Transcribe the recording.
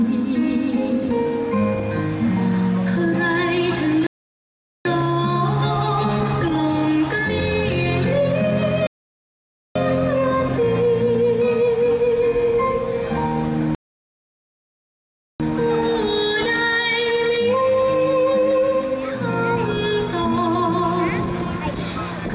(no speech)